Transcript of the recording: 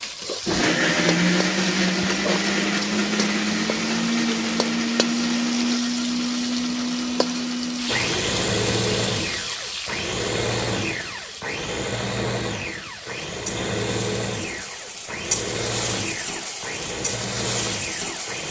(no speech)